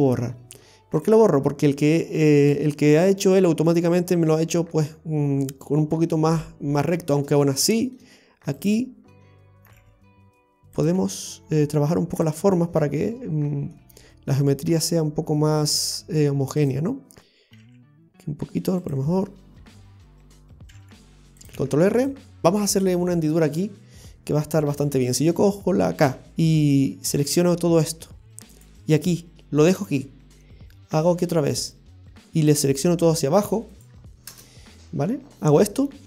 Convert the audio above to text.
borrar. ¿Por qué lo borro? Porque el que ha hecho él automáticamente me lo ha hecho pues con un poquito más recto, aunque aún así aquí podemos trabajar un poco las formas para que la geometría sea un poco más homogénea, ¿no? Aquí un poquito, por lo mejor. Control R. Vamos a hacerle una hendidura aquí que va a estar bastante bien. Si yo cojo la K y selecciono todo esto y aquí, lo dejo aquí, hago aquí otra vez y le selecciono todo hacia abajo, ¿vale? Hago esto